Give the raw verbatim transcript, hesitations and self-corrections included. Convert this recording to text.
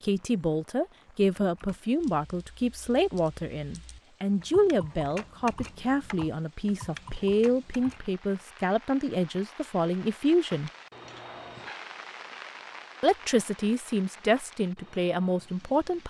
Katie Boulter gave her a perfume bottle to keep slate water in, and Julia Bell copied carefully on a piece of pale pink paper scalloped on the edges the following effusion. Electricity seems destined to play a most important part